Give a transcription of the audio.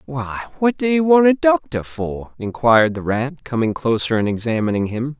"Why, what do you want a doctor for?" inquired the rat, coming closer and examining him.